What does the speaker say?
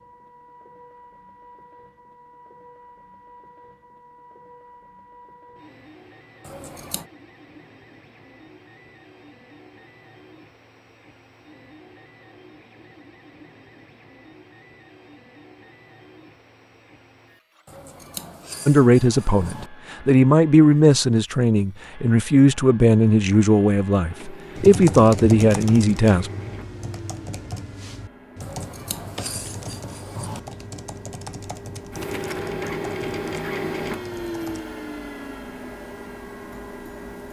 Underrate his opponent, that he might be remiss in his training and refuse to abandon his usual way of life, if he thought that he had an easy task.